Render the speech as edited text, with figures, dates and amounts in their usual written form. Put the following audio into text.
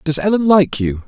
Does Ellen like you?